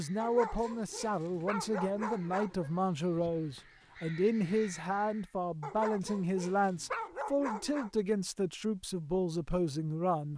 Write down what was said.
Now upon the saddle once again the Knight of Monterose, and in his hand, while balancing his lance full tilt against the troops of bulls opposing the run,